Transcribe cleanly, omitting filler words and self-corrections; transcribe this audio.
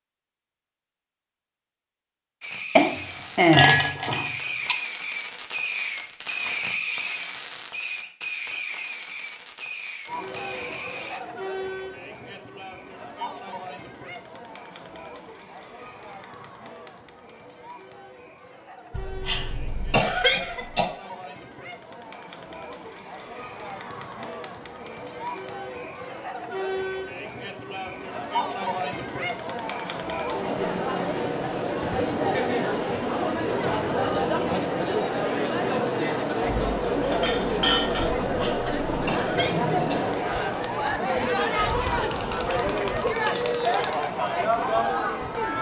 (no speech)